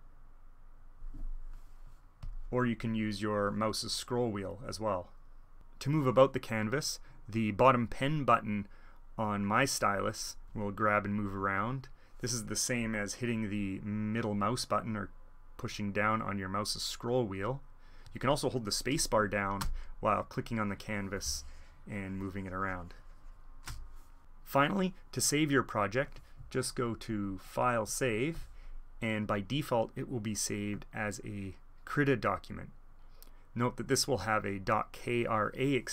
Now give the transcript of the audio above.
Or you can use your mouse's scroll wheel as well. To move about the canvas, the bottom pen button on my stylus will grab and move around. This is the same as hitting the middle mouse button or pushing down on your mouse's scroll wheel. You can also hold the spacebar down while clicking on the canvas and moving it around. Finally, to save your project, just go to File, Save, and by default it will be saved as a Krita document. Note that this will have a .kra